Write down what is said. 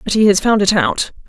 But he has found it out.